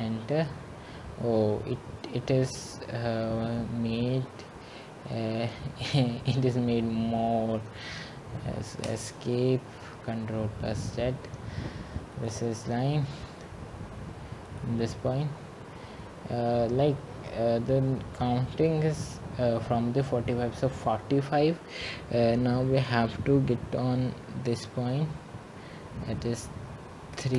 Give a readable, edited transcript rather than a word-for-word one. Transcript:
and it is made it is made more as escape control plus Z. This is line this point. The counting is from the 45, so 45. Now we have to get on this point, that is 3.